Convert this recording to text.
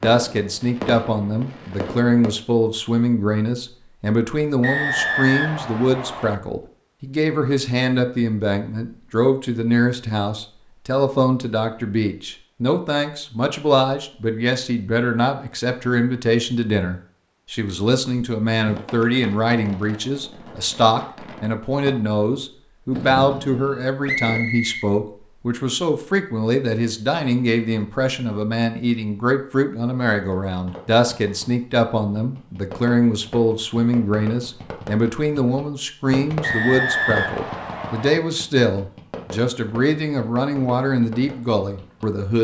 Dusk had sneaked up on them. The clearing was full of swimming grayness, and between the woman's screams the woods crackled. He gave her his hand up the embankment, drove to the nearest house, telephoned to Dr. Beach. No thanks, much obliged, but guessed he'd better not accept her invitation to dinner. She was listening to a man of 30 in riding breeches, a stock, and a pointed nose, who bowed to her every time he spoke, which was so frequently that his dining gave the impression of a man eating grapefruit on a merry-go-round. Dusk had sneaked up on them. The clearing was full of swimming grayness, and between the woman's screams the woods crackled. The day was still, just a breathing of running water in the deep gully where the hood